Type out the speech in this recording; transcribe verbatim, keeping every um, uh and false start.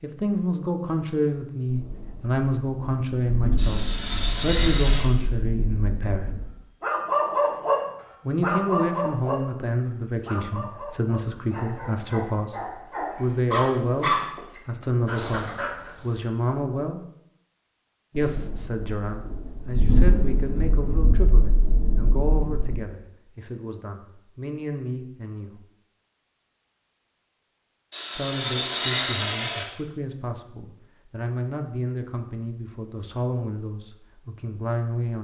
If things must go contrary with me, and I must go contrary in myself, let me go contrary in my parent. When you came away from home at the end of the vacation, said Missus Creakle after a pause, were they all well? After another pause, was your mama well? Yes, said Joran. As you said, we could make a little trip of it, and go over together, if it was done. Minnie and me and you. Started as quickly as possible, that I might not be in their company before those solemn windows, looking blindly on